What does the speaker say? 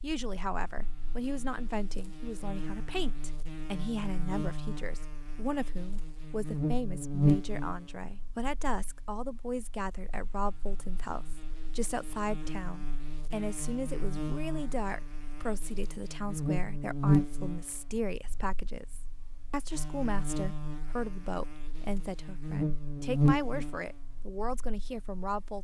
Usually, however, when he was not inventing, he was learning how to paint, and he had a number of teachers, one of whom was the famous Major Andre. But at dusk, all the boys gathered at Rob Fulton's house, just outside town, and as soon as it was really dark, proceeded to the town square, their arms full of mysterious packages. Master Schoolmaster heard of the boat and said to a friend, "Take my word for it, the world's going to hear from Rob Fulton."